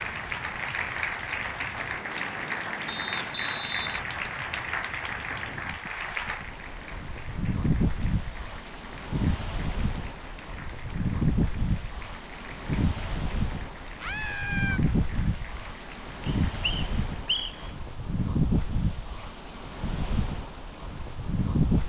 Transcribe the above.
(no speech)